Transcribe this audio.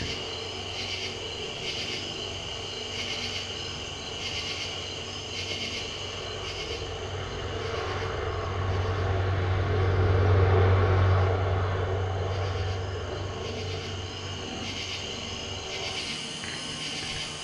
(no speech)